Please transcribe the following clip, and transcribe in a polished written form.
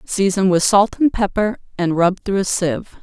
Season with salt and pepper and rub through a sieve.